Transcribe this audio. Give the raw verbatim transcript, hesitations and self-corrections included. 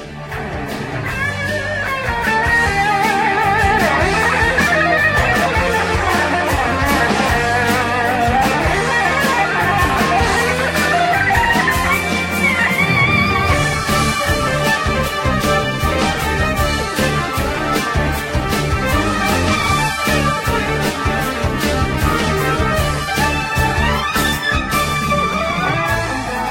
(no speech)